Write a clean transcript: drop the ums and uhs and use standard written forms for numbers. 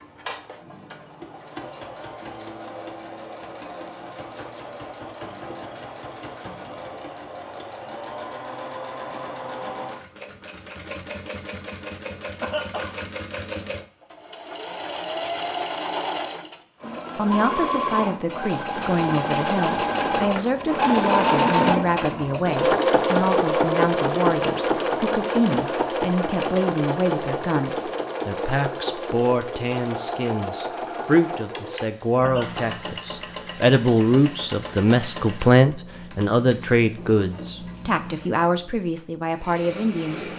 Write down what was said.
On the opposite side of the creek, going over the hill, I observed a few loggers moving rapidly away, and also some mounted warriors, who could see me, and who kept blazing away with their guns. Their packs bore tanned skins, fruit of the saguaro cactus, edible roots of the mescal plant, and other trade goods. Attacked a few hours previously by a party of Indians